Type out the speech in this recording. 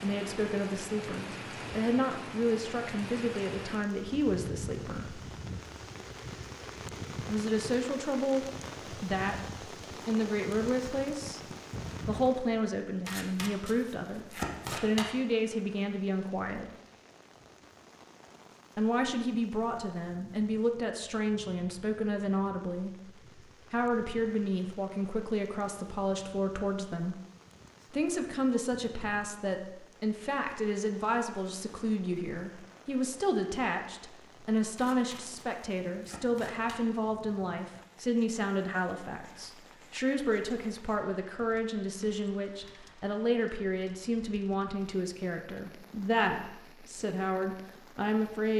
and they had spoken of the sleeper. It had not really struck him vividly at the time that he was the sleeper. Was it a social trouble that in the Great Roadways place? The whole plan was open to him, and he approved of it. But in a few days, he began to be unquiet. And why should he be brought to them, and be looked at strangely and spoken of inaudibly? Howard appeared beneath, walking quickly across the polished floor towards them. Things have come to such a pass that, in fact, it is advisable to seclude you here. He was still detached, an astonished spectator, still but half involved in life. Sidney sounded Halifax. Shrewsbury took his part with a courage and decision which, at a later period, seemed to be wanting to his character. That, said Howard, I am afraid